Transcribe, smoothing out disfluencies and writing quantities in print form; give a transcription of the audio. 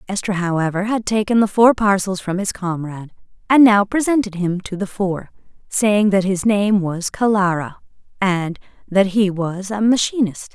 Estra, however, had taken the 4 parcels from his comrade, and now presented him to the 4, saying that his name was Kalara, and that he was a machinist.